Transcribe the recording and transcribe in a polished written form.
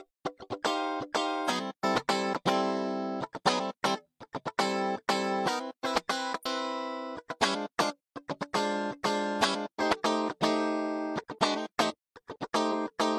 (no speech)